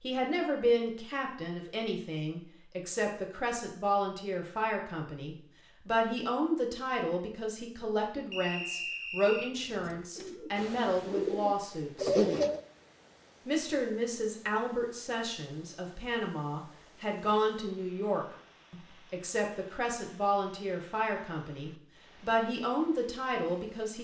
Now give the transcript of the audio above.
He had never been captain of anything except the Crescent Volunteer Fire Company, but he owned the title because he collected rents, wrote insurance, and meddled with lawsuits. Mr. and Mrs. Albert Sessions of Panama had gone to New York, except the Crescent Volunteer Fire Company, but he owned the title because he